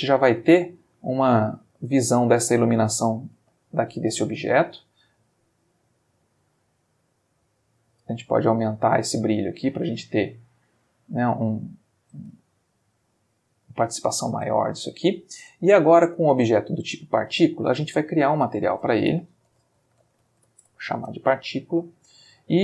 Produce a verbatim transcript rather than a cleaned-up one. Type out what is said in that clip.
já vai ter uma visão dessa iluminação daqui desse objeto. A gente pode aumentar esse brilho aqui para a gente ter, né, um, uma participação maior disso aqui. E agora, com o objeto do tipo partícula, a gente vai criar um material para ele. Vou chamar de partícula.